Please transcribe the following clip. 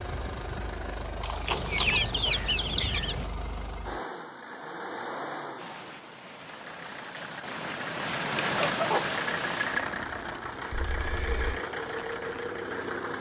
(no speech)